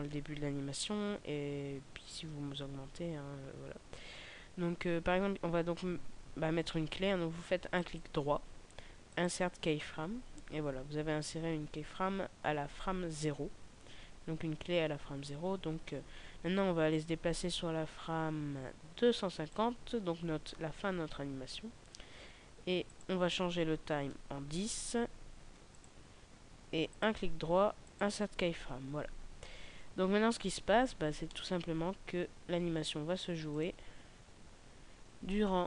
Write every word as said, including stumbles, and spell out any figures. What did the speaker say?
le début de l'animation, et puis si vous vous augmentez, hein, euh, voilà. Donc euh, par exemple, on va donc bah, mettre une clé, hein, donc vous faites un clic droit, insert keyframe, et voilà, vous avez inséré une keyframe à la frame zéro, donc une clé à la frame zéro. Donc euh, maintenant on va aller se déplacer sur la frame deux cent cinquante, donc notre, la fin de notre animation, et on va changer le time en dix, et un clic droit, insert keyframe, voilà. Donc maintenant ce qui se passe, bah, c'est tout simplement que l'animation va se jouer durant